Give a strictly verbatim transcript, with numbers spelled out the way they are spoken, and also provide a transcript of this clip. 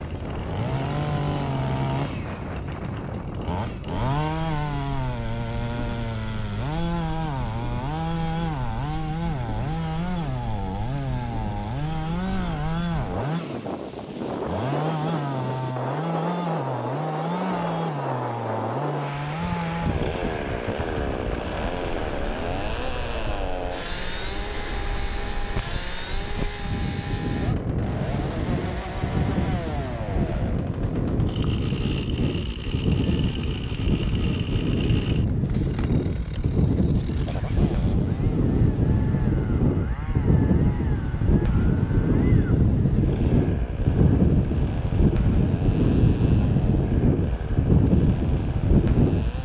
(no speech)